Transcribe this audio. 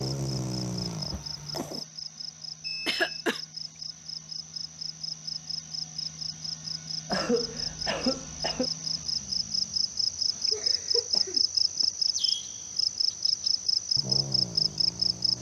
(no speech)